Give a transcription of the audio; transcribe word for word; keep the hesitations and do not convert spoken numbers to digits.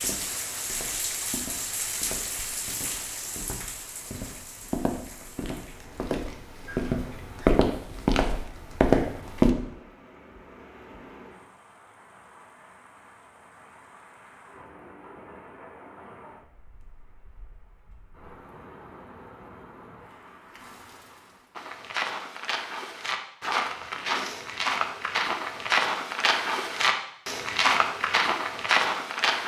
(no speech)